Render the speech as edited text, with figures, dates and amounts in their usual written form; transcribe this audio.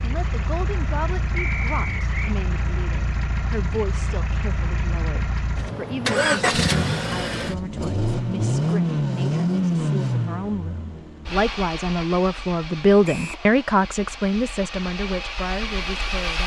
Let the golden goblet be brought, commanded the leader, her voice still carefully lowered. For even if she was in the dormitories, Miss Scrimp made her miss a sleep in her own room. Likewise on the lower floor of the building. Mary Cox explained the system under which Briarwood was carried out.